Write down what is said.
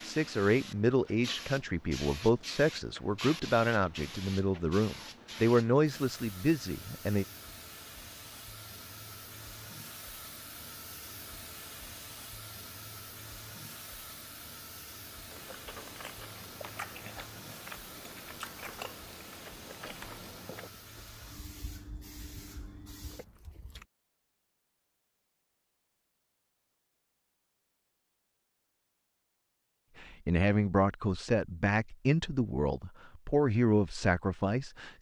6 or 8 middle-aged country people of both sexes were grouped about an object in the middle of the room. They were noiselessly busy, and they in having brought Cosette back into the world, poor hero of sacrifice,